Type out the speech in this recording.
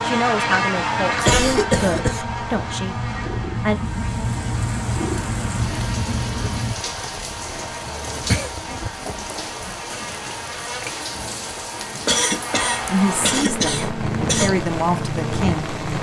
She knows how to make folks feel good, don't she? And he sees them, carry them off to their kin.